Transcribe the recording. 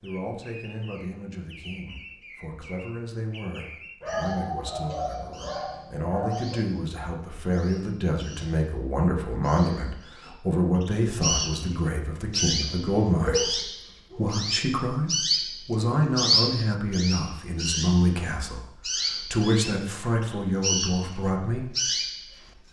They were all taken in by the image of the king, for clever as they were, the mermaid was still cleverer, and all they could do was to help the fairy of the desert to make a wonderful monument over what they thought was the grave of the king of the gold mines. What, she cried, was I not unhappy enough in this lonely castle, to which that frightful yellow dwarf brought me?